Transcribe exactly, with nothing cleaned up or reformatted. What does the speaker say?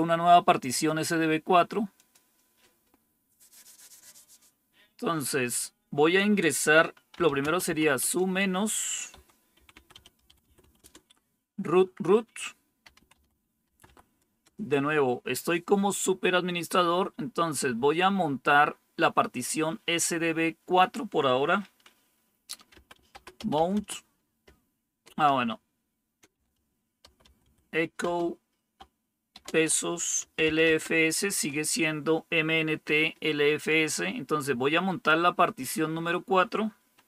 una nueva partición S D B cuatro. Entonces voy a ingresar, lo primero sería su menos root root. De nuevo, estoy como super administrador, entonces voy a montar la partición S D B cuatro por ahora. Mount. Ah, bueno. Echo pesos L F S sigue siendo M N T L F S. Entonces voy a montar la partición número cuatro.